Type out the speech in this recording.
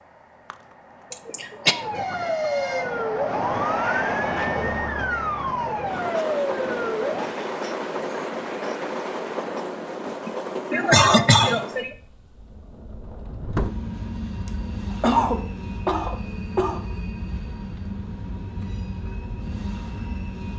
(no speech)